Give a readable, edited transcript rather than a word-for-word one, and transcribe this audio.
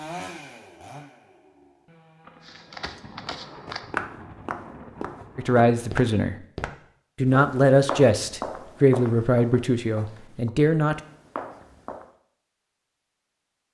Characterize the prisoner. Do not let us jest, gravely replied Bertuccio, and dare not